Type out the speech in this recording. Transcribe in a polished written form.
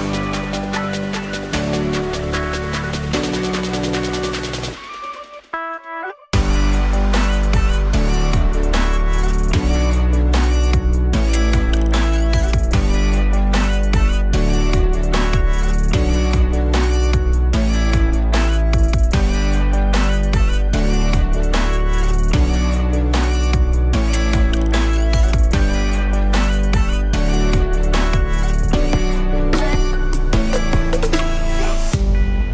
(no speech)